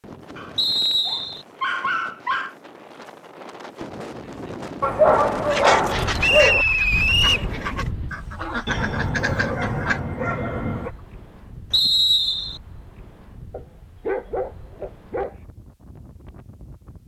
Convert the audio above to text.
(no speech)